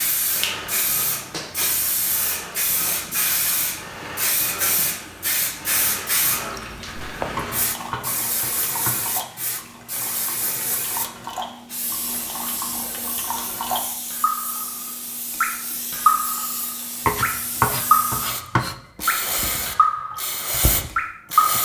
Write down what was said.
(no speech)